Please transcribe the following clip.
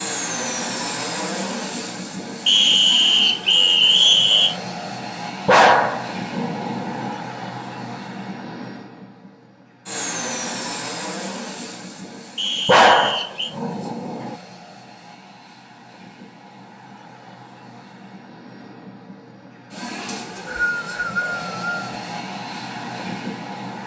(no speech)